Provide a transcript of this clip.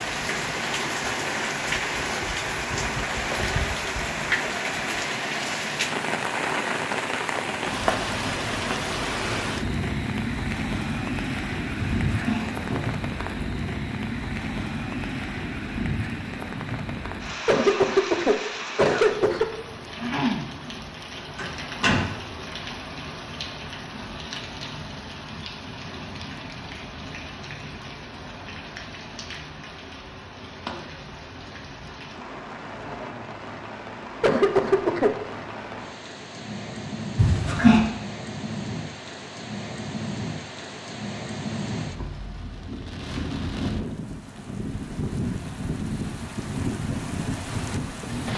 (no speech)